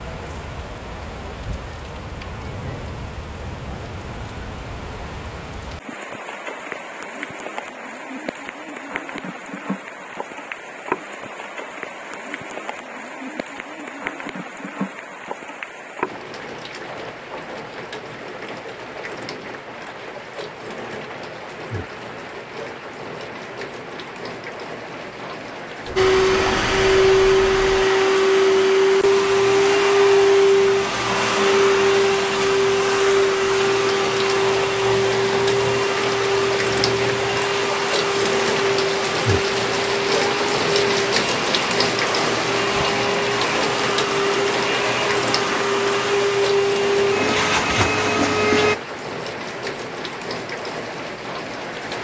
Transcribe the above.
(no speech)